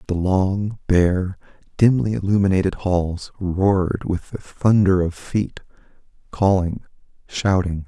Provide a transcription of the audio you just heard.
The long, bare, dimly illuminated halls roared with the thunder of feet, calling, shouting,